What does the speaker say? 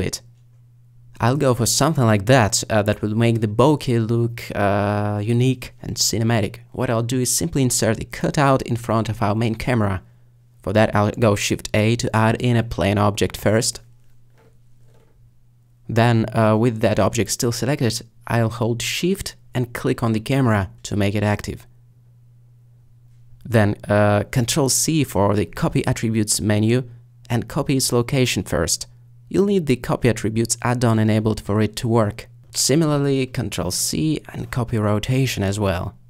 bit. I'll go for something like that, that will make the bokeh look unique and cinematic. What I'll do is simply insert a cutout in front of our main camera. For that I'll go Shift-A to add in a plane object first. Then, with that object still selected, I'll hold Shift and click on the camera to make it active. Then Ctrl-C for the Copy Attributes menu and copy its location first. You'll need the Copy Attributes add-on enabled for it to work. Similarly, Ctrl-C and copy rotation as well.